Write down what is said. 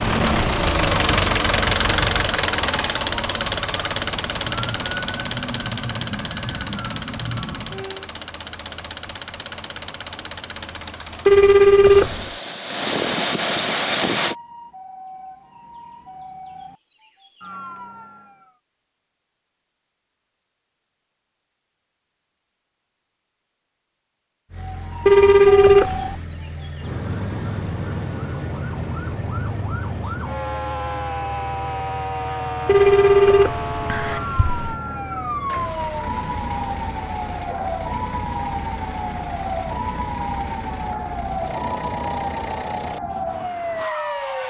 (no speech)